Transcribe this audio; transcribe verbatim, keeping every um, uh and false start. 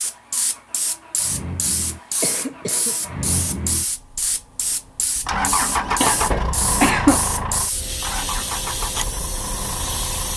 (no speech)